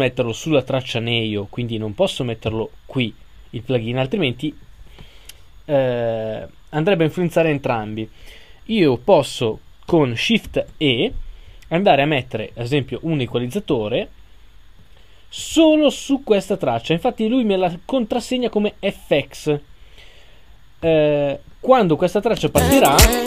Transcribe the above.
metterlo sulla traccia Neo, quindi non posso metterlo qui il plugin, altrimenti andrebbe a influenzare entrambi. Io posso con Shift E andare a mettere ad esempio un equalizzatore solo su questa traccia, infatti lui me la contrassegna come FX. Quando questa traccia partirà